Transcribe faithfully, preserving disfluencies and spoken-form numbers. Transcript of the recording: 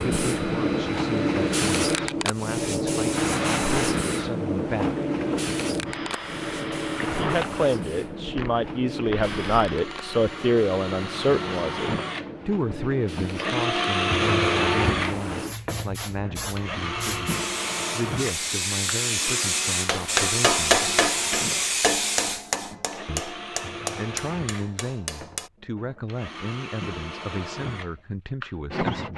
With each word she seemed like this, and laughing spitefully, Felicity suddenly back. If he had claimed it, she might easily have denied it, so ethereal and uncertain was it. Two or three of them crossed in the air like magic lanterns. The gift of my very circumscribed observation, and trying in vain to recollect any evidence of a similar contemptuous estimate.